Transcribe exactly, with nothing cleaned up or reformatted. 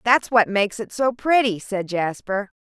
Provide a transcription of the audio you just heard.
That's what makes it so pretty, said Jasper.